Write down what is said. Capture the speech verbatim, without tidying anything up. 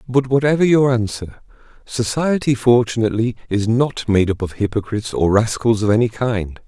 But whatever your answer, society fortunately is not made up of hypocrites or rascals of any kind.